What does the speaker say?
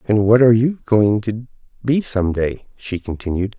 And what are you going to be someday? She continued.